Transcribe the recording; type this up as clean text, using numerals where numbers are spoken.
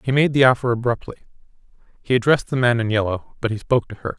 He made the offer abruptly. He addressed the man in yellow, but he spoke to her.